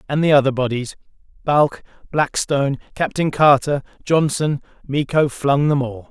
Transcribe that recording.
and the other bodies. Balk, Blackstone, Captain Carter, Johnson, Miko flung them all.